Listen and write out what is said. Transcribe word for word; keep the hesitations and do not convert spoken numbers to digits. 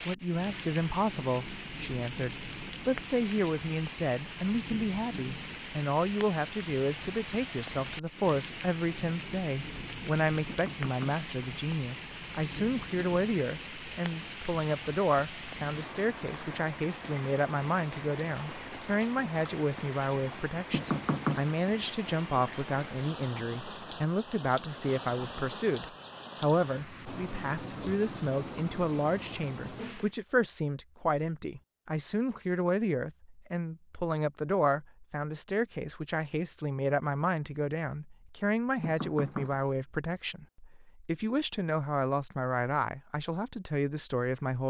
What you ask is impossible, she answered. Let's stay here with me instead, and we can be happy. And all you will have to do is to betake yourself to the forest every tenth day, when I'm expecting my master the genius. I soon cleared away the earth, and, pulling up the door, found a staircase which I hastily made up my mind to go down, carrying my hatchet with me by way of protection. I managed to jump off without any injury, and looked about to see if I was pursued. However, we passed through the smoke into a large chamber, which at first seemed quite empty. I soon cleared away the earth, and, pulling up the door, found a staircase which I hastily made up my mind to go down, carrying my hatchet with me by way of protection. If you wish to know how I lost my right eye, I shall have to tell you the story of my whole